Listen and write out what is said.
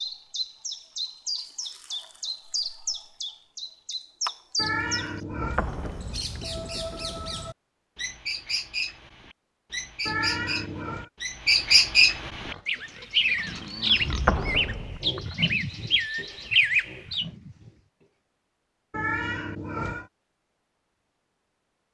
(no speech)